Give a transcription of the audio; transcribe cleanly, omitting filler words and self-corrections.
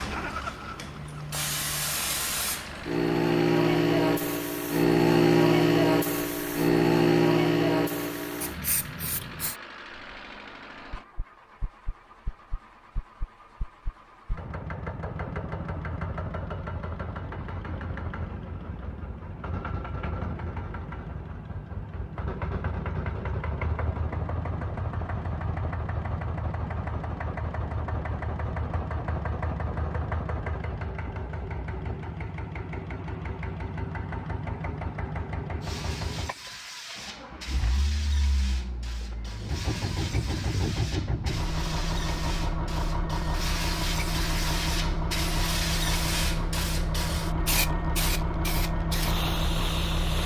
(no speech)